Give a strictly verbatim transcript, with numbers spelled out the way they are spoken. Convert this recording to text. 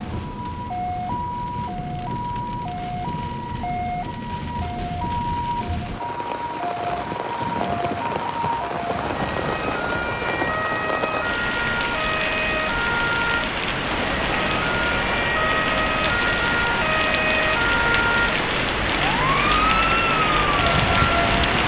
(no speech)